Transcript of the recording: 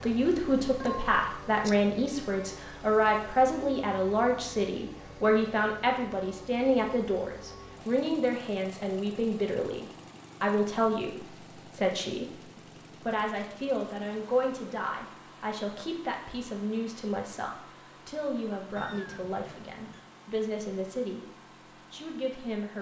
The youth who took the path that ran eastwards arrived presently at a large city, where he found everybody standing at the doors, wringing their hands and weeping bitterly. "I will tell you," said she, "but as I feel that I am going to die, I shall keep that piece of news to myself, till you have brought me to life again. Business in the city." She would give him her